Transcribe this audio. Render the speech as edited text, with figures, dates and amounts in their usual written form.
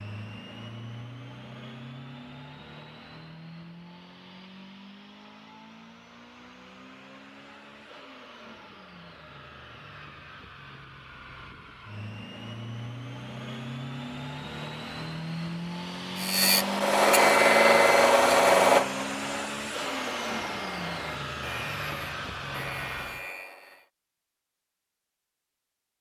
(no speech)